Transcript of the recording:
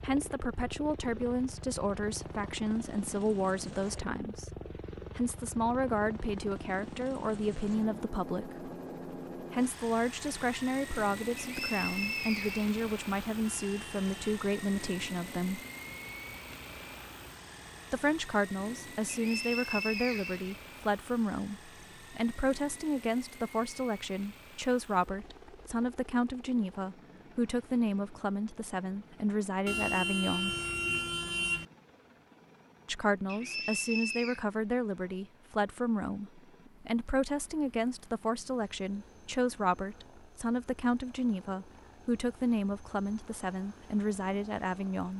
hence the perpetual turbulence, disorders, factions, and civil wars of those times, hence the small regard paid to a character or the opinion of the public, hence the large discretionary prerogatives of the crown, and the danger which might have ensued from the too great limitation of them. The French cardinals, as soon as they recovered their liberty, fled from Rome, and protesting against the forced election, chose Robert, son of the Count of Geneva, who took the name of Clement VII and resided at Avignon. The cardinals, as soon as they recovered their liberty, fled from Rome, and protesting against the forced election, chose Robert, son of the Count of Geneva, who took the name of Clement VII and resided at Avignon.